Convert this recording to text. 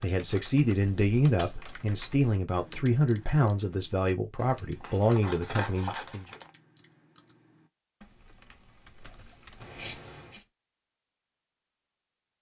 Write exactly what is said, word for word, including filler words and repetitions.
They had succeeded in digging it up and stealing about three hundred pounds of this valuable property belonging to the company.